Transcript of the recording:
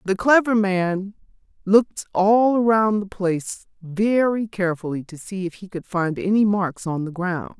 The clever man looked all around the place very carefully to see if he could find any marks on the ground.